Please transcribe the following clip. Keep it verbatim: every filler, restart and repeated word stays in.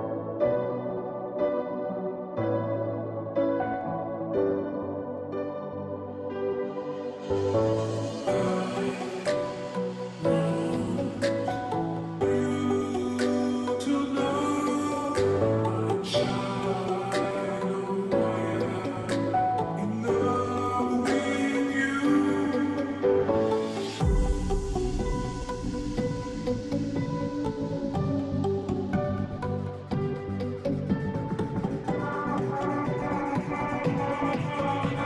(no speech)